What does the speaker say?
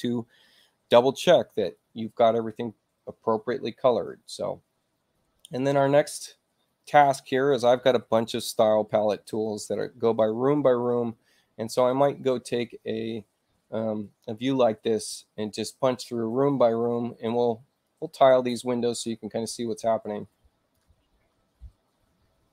to double check that you've got everything appropriately colored. So, and then our next task here is I've got a bunch of style palette tools that go by room, and so I might go take a view like this and just punch through room by room, and we'll tile these windows so you can kind of see what's happening.